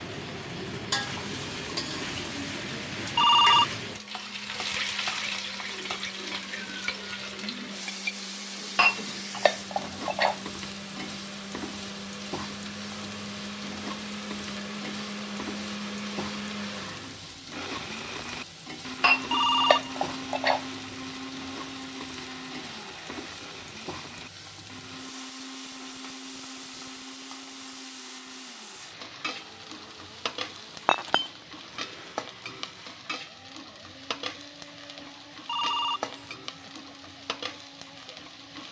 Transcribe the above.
(no speech)